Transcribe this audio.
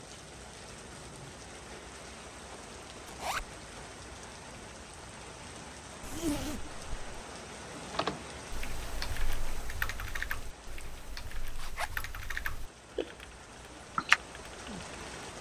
(no speech)